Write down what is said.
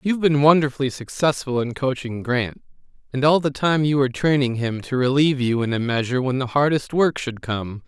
You've been wonderfully successful in coaching Grant, and all the time you were training him to relieve you in a measure when the hardest work should come.